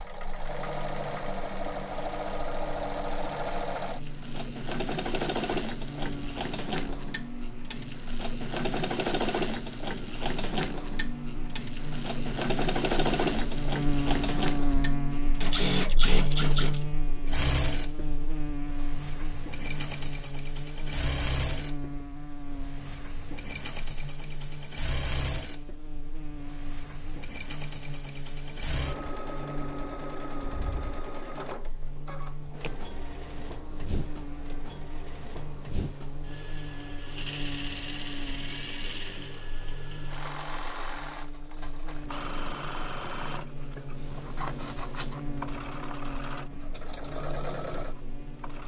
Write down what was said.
(no speech)